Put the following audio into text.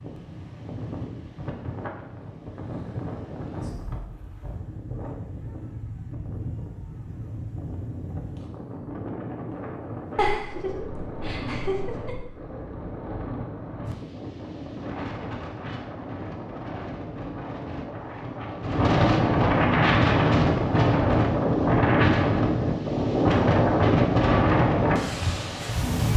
(no speech)